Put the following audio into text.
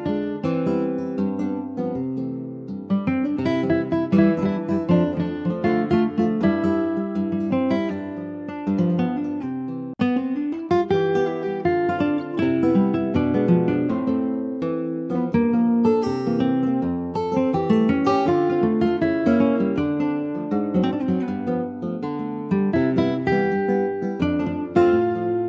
(no speech)